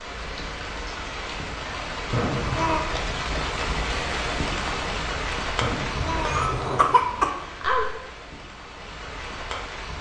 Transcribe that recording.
(no speech)